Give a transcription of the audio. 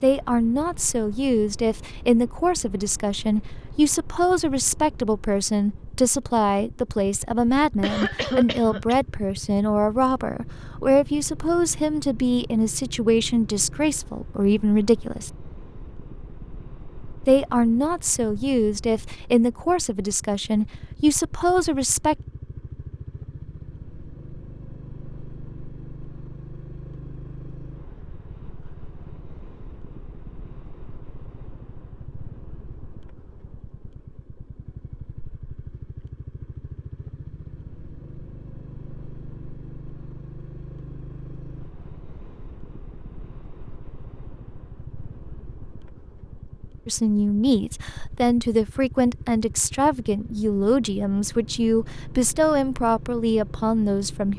They are not so used if, in the course of a discussion, you suppose a respectable person to supply the place of a madman, an ill-bred person, or a robber, or if you suppose him to be in a situation disgraceful or even ridiculous. They are not so used if, in the course of a discussion, you suppose a person you meet than to the frequent and extravagant eulogiums which you bestow improperly upon those from